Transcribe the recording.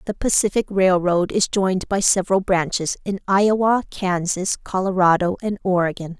The Pacific Railroad is joined by several branches in Iowa, Kansas, Colorado, and Oregon.